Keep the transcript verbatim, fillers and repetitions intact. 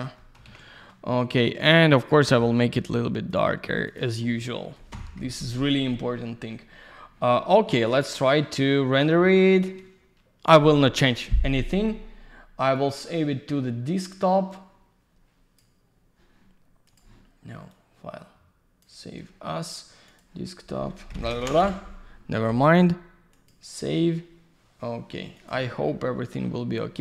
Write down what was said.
Okay, and of course I will make it a little bit darker as usual. This is really important thing. Uh, okay, let's try to render it. I will not change anything. I will save it to the desktop. No, file, save as, desktop, blah, blah, blah. Never mind, save. Okay, I hope everything will be okay.